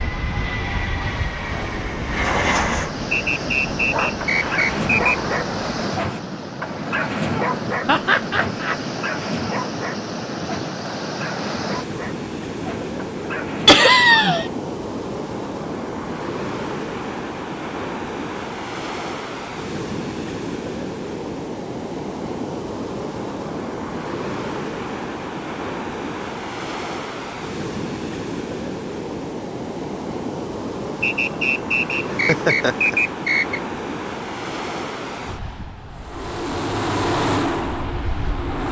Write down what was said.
(no speech)